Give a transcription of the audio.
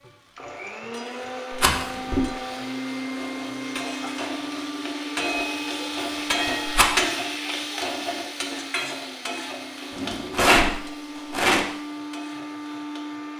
(no speech)